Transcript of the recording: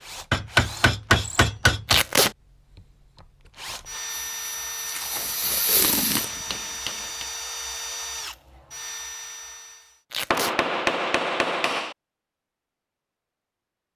(no speech)